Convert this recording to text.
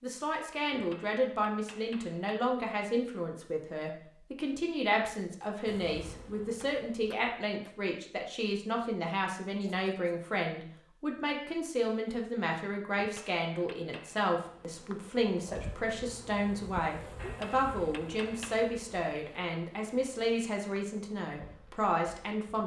The slight scandal dreaded by Miss Linton no longer has influence with her. The continued absence of her niece, with the certainty at length reached that she is not in the house of any neighbouring friend, would make concealment of the matter a grave scandal in itself. This would fling such precious stones away, above all gems so bestowed and, as Miss Lees has reason to know, prized and fondly